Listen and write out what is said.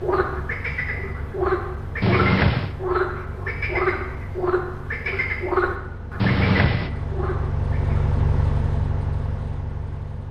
(no speech)